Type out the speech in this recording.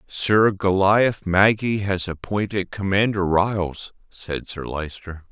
"Sir Goliath Maggie has appointed Commander Riles," said Sir Leicester.